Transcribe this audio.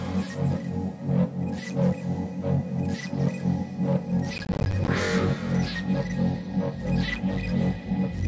(no speech)